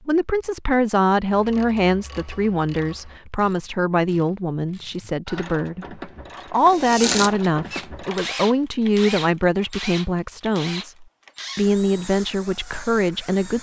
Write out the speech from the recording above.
When the Princess Parizade held in her hands the 3 wonders promised her by the old woman, she said to the bird, "All that is not enough. It was owing to you that my brothers became black stones. Be in the adventure which courage and a good